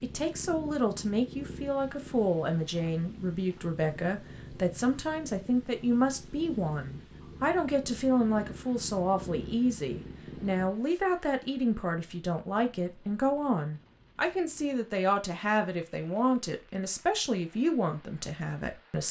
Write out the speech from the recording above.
"It takes so little to make you feel like a fool, Emma Jane," rebuked Rebecca, "that sometimes I think that you must be one. I don't get to feeling like a fool so awfully easy. Now leave out that eating part if you don't like it, and go on." "I can see that they ought to have it if they want it, and especially if you want them to have it.